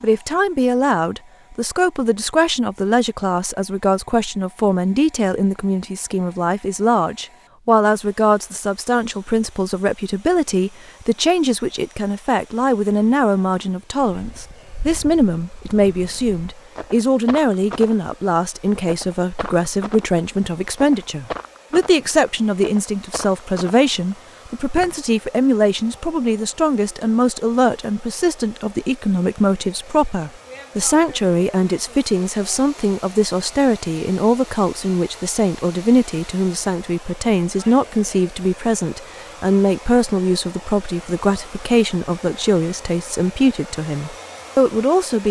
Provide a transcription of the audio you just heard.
But if time be allowed, the scope of the discretion of the leisure class as regards question of form and detail in the community's scheme of life is large, while as regards the substantial principles of reputability, the changes which it can effect lie within a narrow margin of tolerance. This minimum, it may be assumed, is ordinarily given up last in case of a progressive retrenchment of expenditure. With the exception of the instinct of self-preservation, the propensity for emulation is probably the strongest and most alert and persistent of the economic motives proper. The sanctuary and its fittings have something of this austerity in all the cults in which the saint or divinity to whom the sanctuary pertains is not conceived to be present, and make personal use of the property for the gratification of luxurious tastes imputed to him. Though it would also be